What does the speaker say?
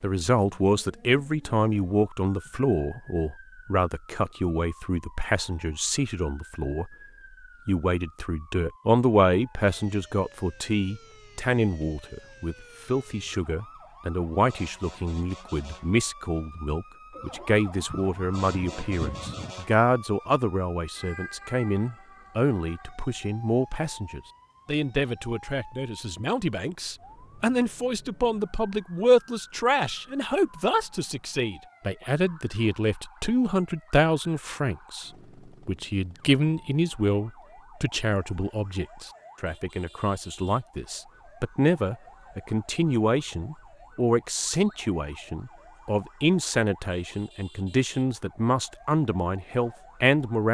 The result was that every time you walked on the floor, or rather cut your way through the passengers seated on the floor, you waded through dirt. On the way, passengers got for tea tannin water with filthy sugar and a whitish-looking liquid miscalled milk, which gave this water a muddy appearance. Guards or other railway servants came in only to push in more passengers. They endeavoured to attract notice as mountebanks, and then foist upon the public worthless trash, and hope thus to succeed. They added that he had left 200,000 francs, which he had given in his will to charitable objects. Traffic in a crisis like this, but never a continuation or accentuation of insanitation and conditions that must undermine health and morality.